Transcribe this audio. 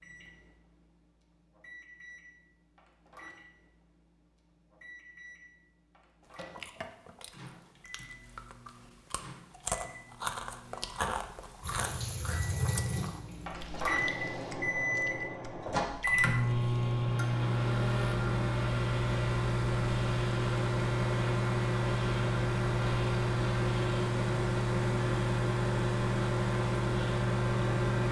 (no speech)